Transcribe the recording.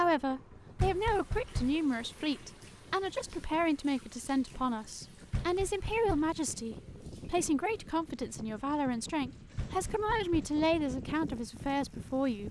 However, they have now equipped a numerous fleet, and are just preparing to make a descent upon us. And His Imperial Majesty, placing great confidence in your valour and strength, has commanded me to lay this account of his affairs before you,